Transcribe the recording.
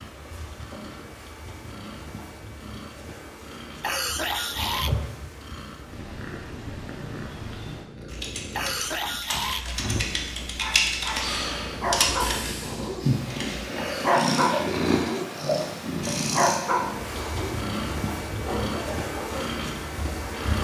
(no speech)